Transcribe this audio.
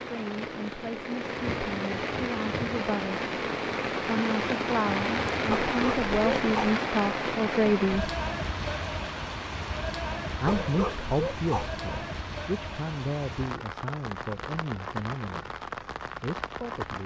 spring and placing a teaspoon with 2 ounces of butter, 1 ounce of flour, and a pint of well-seasoned stock or gravy. I'm most obvious part. Which can there be a science of any phenomenon? Is it probably